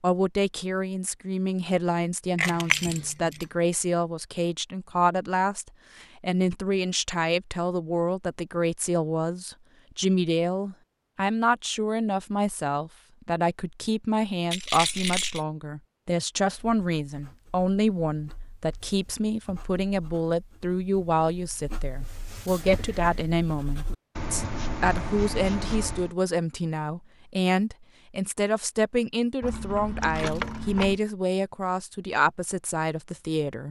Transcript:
Or would they carry in screaming headlines the announcements that the gray seal was caged and caught at last, and in 3-inch type tell the world that the great seal was Jimmie Dale? I'm not sure enough myself that I could keep my hands off you much longer. There's just one reason, only one, that keeps me from putting a bullet through you while you sit there. We'll get to that in a moment. At whose end he stood was empty now, and instead of stepping into the thronged aisle, he made his way across to the opposite side of the theater.